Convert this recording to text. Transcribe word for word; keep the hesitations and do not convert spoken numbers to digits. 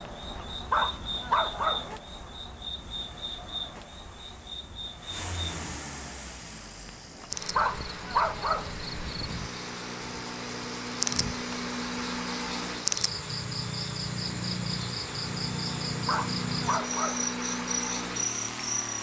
(no speech)